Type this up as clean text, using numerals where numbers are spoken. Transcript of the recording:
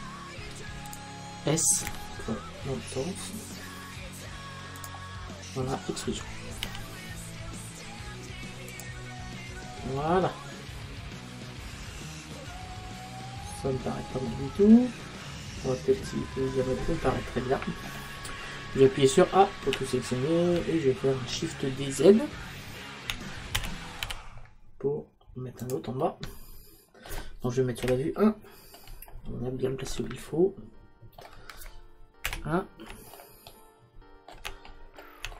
S molto, non ha X-Vision. Voilà. Ça ne me paraît pas mal du tout. On va peut-être essayer de me paraît très bien. Je vais appuyer sur A pour tout sélectionner et je vais faire un Shift DZ pour mettre un autre en bas. Donc je vais mettre sur la vue 1. On a bien placé où il faut. 1.